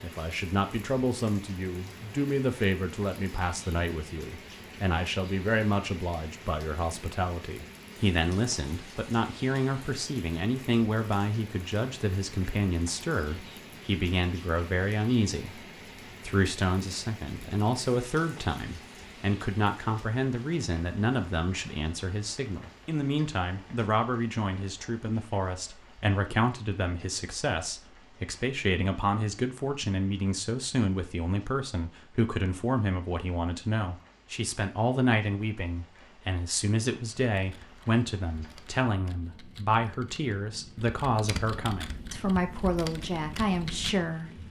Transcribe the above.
If I should not be troublesome to you, do me the favor to let me pass the night with you, and I shall be very much obliged by your hospitality." He then listened, but not hearing or perceiving anything whereby he could judge that his companion stirred, he began to grow very uneasy, threw stones a second, and also a third time, and could not comprehend the reason that none of them should answer his signal. In the meantime, the robber rejoined his troop in the forest, and recounted to them his success, expatiating upon his good fortune in meeting so soon with the only person who could inform him of what he wanted to know. She spent all the night in weeping, and as soon as it was day, went to them, telling them, by her tears, the cause of her coming. "It's for my poor little Jack, I am sure.